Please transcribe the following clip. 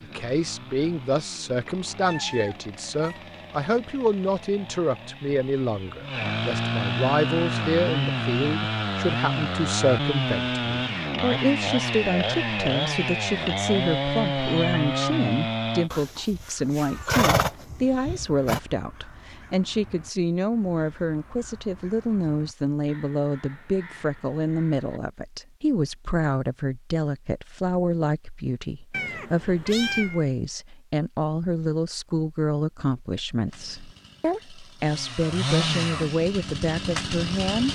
Case being thus circumstantiated, sir, I hope you will not interrupt me any longer, lest my rivals here in the field should happen to circumvent me. Or if she stood on tiptoe so that she could see her plump, round chin, dimpled cheeks and white teeth, the eyes were left out, and she could see no more of her inquisitive little nose than lay below the big freckle in the middle of it. He was proud of her delicate, flower-like beauty, of her dainty ways, and all her little schoolgirl accomplishments. "Asked Betty, brushing it away with the back of her hand.